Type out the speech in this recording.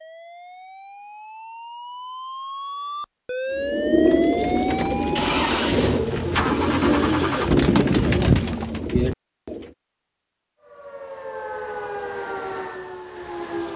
(no speech)